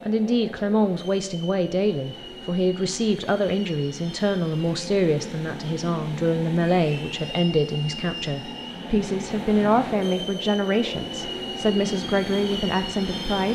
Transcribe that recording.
And indeed Clement was wasting away daily, for he had received other injuries, internal and more serious than that to his arm, during the melee which had ended in his capture. "Pieces have been in our family for generations," said Mrs. Gregory with an accent of pride.